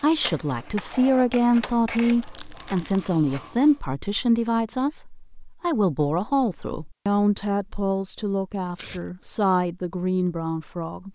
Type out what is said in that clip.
I should like to see her again, thought he, and since only a thin partition divides us, I will bore a hole through. My own tadpoles to look after, sighed the green-brown frog.